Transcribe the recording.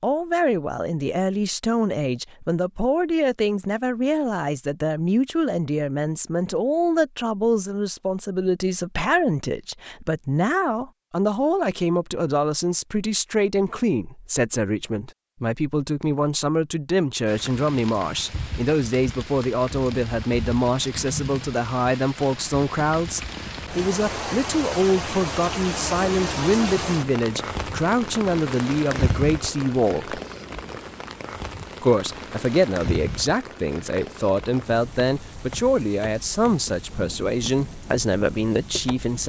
all very well in the early Stone Age, when the poor dear things never realized that their mutual endearments meant all the troubles and responsibilities of parentage. But now... "On the whole, I came up to adolescence pretty straight and clean," said Sir Richmond. "My people took me one summer to Dymchurch in Romney Marsh. In those days before the automobile had made the marsh accessible to the Hythe and Folkestone crowds, it was a little old, forgotten, silent, wind-bitten village, crouching under the lee of the great sea wall. Of course, I forget now the exact things I thought and felt then, but surely I had some such persuasion. Has never been the chief in